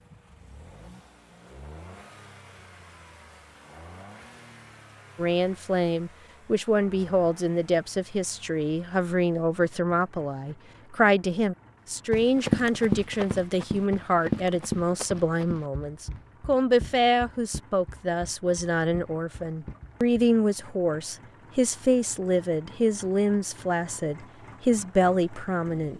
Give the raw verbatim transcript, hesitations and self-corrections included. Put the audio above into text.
Grand flame, which one beholds in the depths of history, hovering over Thermopylae, cried to him, strange contradictions of the human heart at its most sublime moments. Combeferre, who spoke thus, was not an orphan. Breathing was hoarse, his face livid, his limbs flaccid, his belly prominent,